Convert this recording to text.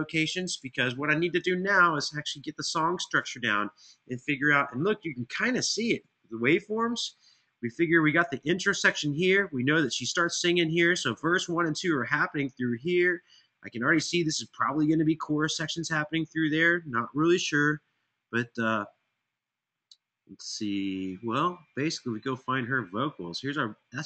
locations, because what I need to do now is actually get the song structure down and figure out, and look, you can kind of see it, the waveforms. We figure we got the intro section here. We know that she starts singing here, so verse 1 and 2 are happening through here. I can already see this is probably going to be chorus sections happening through there. Not really sure, but let's see. Well, basically we go find her vocals. That's